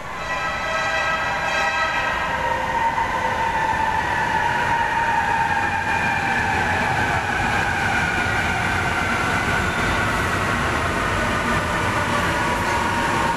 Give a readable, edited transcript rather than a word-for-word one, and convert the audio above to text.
(no speech)